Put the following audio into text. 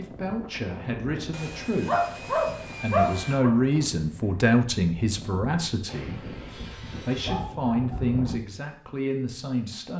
If Belcher had written the truth, and there was no reason for doubting his veracity, they should find things exactly in the same state.